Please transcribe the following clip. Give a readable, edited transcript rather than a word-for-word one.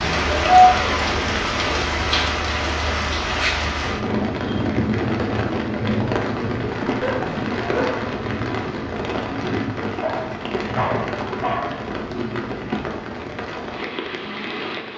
(no speech)